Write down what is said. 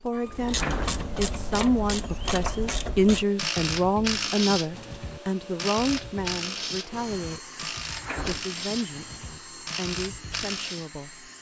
For example, if someone oppresses, injures, and wrongs another, and the wronged man retaliates, this is vengeance, and is censurable.